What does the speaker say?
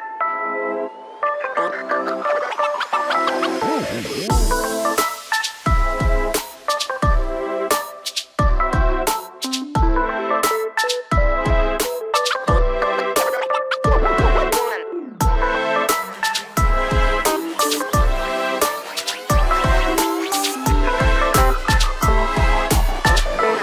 (no speech)